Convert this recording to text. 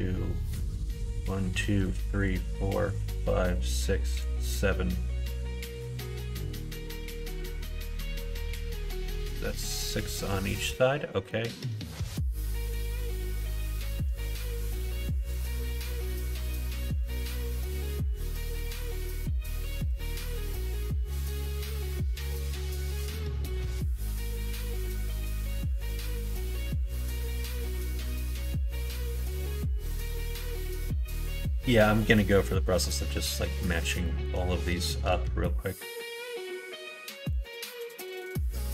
1, 2, 3, 4, 5, 6, 7. That's 6 on each side. Okay. Yeah, I'm gonna go for the process of just like matching all of these up real quick.